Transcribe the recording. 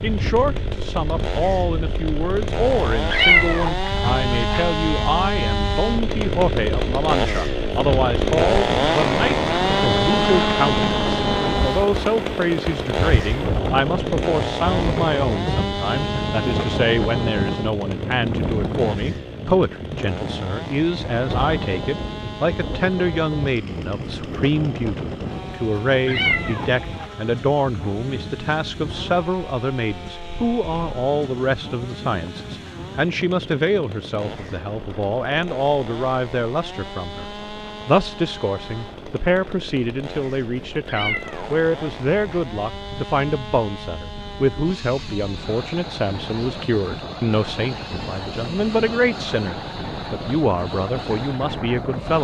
In short, to sum up all in a few words, or in a single one, I may tell you I am Don Quixote of La Mancha, otherwise called the Knight of Rueful Countenance. Although self-praise is degrading, I must perforce sound my own sometimes, that is to say, when there is no one at hand to do it for me. Poetry, gentle sir, is, as I take it, like a tender young maiden of supreme beauty, to array, bedeck, and adorn whom is the task of several other maidens, who are all the rest of the sciences, and she must avail herself of the help of all, and all derive their lustre from her. Thus discoursing, the pair proceeded until they reached a town where it was their good luck to find a bone setter, with whose help the unfortunate Samson was cured. No saint, replied the gentleman, but a great sinner. But you are, brother, for you must be a good fellow.